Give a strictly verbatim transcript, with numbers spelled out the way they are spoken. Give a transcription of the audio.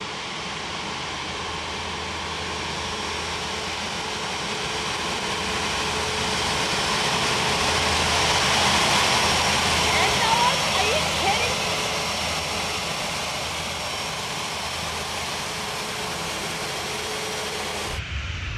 (no speech)